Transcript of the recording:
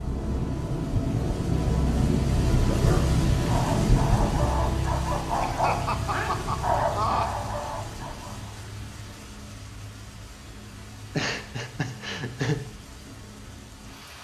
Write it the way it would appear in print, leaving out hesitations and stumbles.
(no speech)